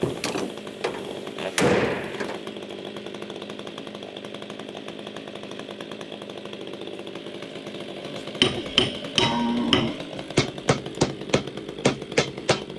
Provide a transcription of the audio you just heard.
(no speech)